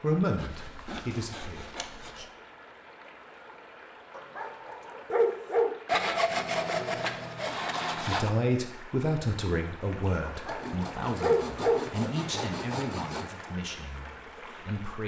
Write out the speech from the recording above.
For a moment, he disappeared. He died without uttering a word. And thousands, and each and every one was commissioning and praying.